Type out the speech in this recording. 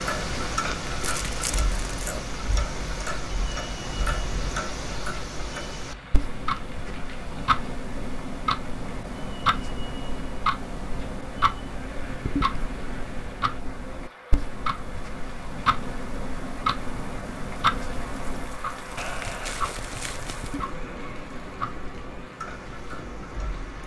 (no speech)